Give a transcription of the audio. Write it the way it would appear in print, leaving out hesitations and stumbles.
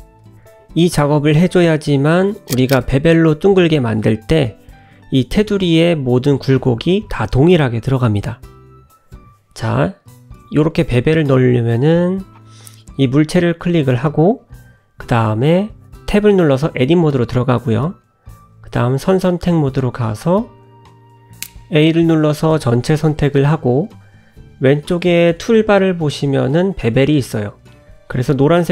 이 작업을 해줘야지만 우리가 베벨로 둥글게 만들 때 이 테두리의 모든 굴곡이 다 동일하게 들어갑니다. 자, 이렇게 베벨을 넣으려면은 이 물체를 클릭을 하고 그 다음에 탭을 눌러서 에딧 모드로 들어가고요. 그 다음 선 선택 모드로 가서 A를 눌러서 전체 선택을 하고 왼쪽에 툴바를 보시면은 베벨이 있어요. 그래서 노란색